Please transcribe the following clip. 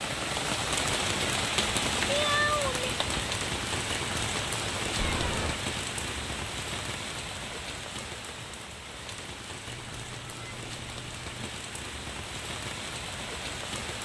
(no speech)